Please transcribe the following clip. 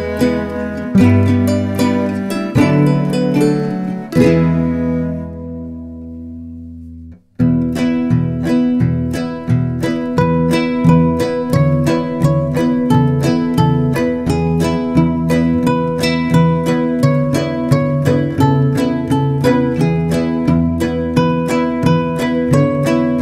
(no speech)